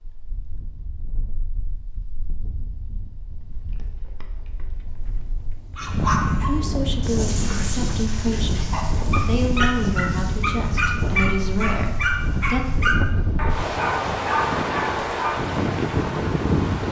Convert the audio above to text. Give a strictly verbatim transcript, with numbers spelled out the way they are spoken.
True sociability is accepting friendship, but they alone know how to adjust, and it is rare. Definitely.